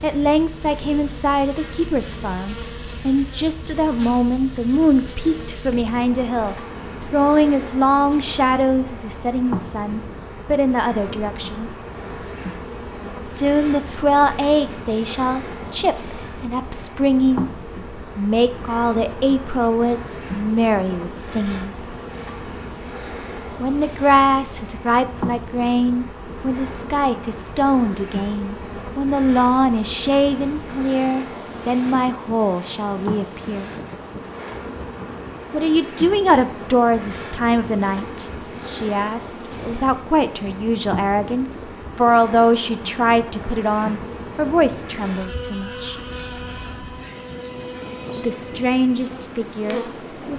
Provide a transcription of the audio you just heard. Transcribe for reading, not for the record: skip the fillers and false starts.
At length I came in sight of the keeper's farm, and just at that moment the moon peeped from behind a hill, throwing its long shadows of the setting sun, but in the other direction. Soon the frail eggs they shall chip, and upspringing, make all the April woods merry with singing. When the grass is ripe like grain, when the scythe is stoned again, when the lawn is shaven clear, then my whole shall reappear. "What are you doing out of doors this time of the night?" she asked, but without quite her usual arrogance, for although she tried to put it on, her voice trembled too much. The strangest figure,